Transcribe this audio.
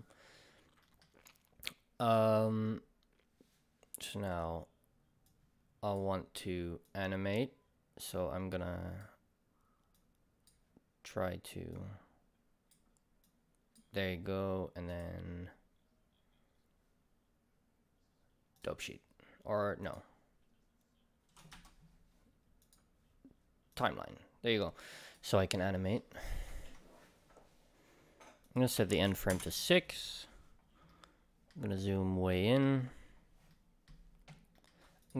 So now I want to animate, so I'm gonna try to, there you go, and then dope sheet, or no, timeline, there you go. So I can animate. I'm gonna set the end frame to 6. I'm gonna zoom way in. I'm